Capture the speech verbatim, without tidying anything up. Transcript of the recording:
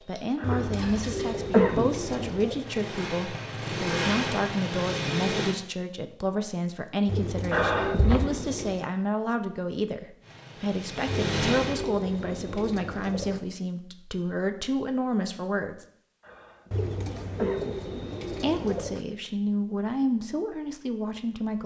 But Aunt Martha and Missus Sachs being both such rigid church people, they would not darken the doors of the Methodist Church at Plover Sands for any consideration. Needless to say, I am not allowed to go either. I had expected a terrible scolding, but I suppose my crime simply seemed to her too enormous for words. Aunt would say if she knew what I am so earnestly watching to my